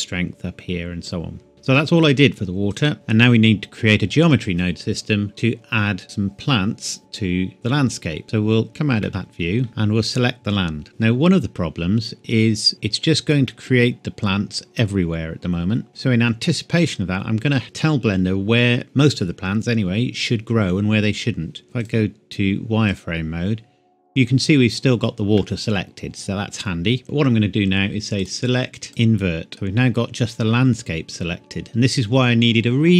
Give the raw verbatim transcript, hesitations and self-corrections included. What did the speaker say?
strength up here and so on. So that's all I did for the water, and now we need to create a geometry node system to add some plants to the landscape. So we'll come out of that view and we'll select the land. Now one of the problems is it's just going to create the plants everywhere at the moment. So in anticipation of that, I'm going to tell Blender where most of the plants anyway should grow and where they shouldn't. If I go to wireframe mode, you can see we've still got the water selected, so that's handy. But what I'm going to do now is say select invert. So we've now got just the landscape selected. And this is why I needed a reason